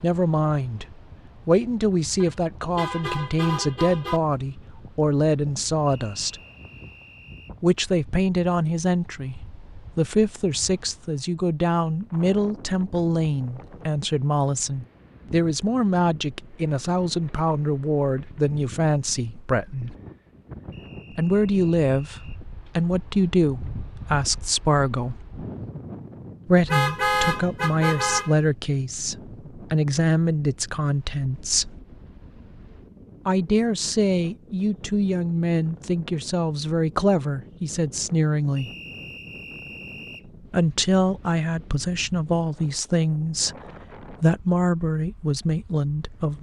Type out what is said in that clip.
Never mind. Wait until we see if that coffin contains a dead body or lead and sawdust. Which they've painted on his entry. The 5th or 6th as you go down Middle Temple Lane, answered Mollison. There is more magic in a 1,000-pound reward than you fancy, Breton. And where do you live? And what do you do? Asked Spargo. Breton took up Myers' letter case and examined its contents. I dare say you 2 young men think yourselves very clever, he said sneeringly. Until I had possession of all these things, that Marbury was Maitland of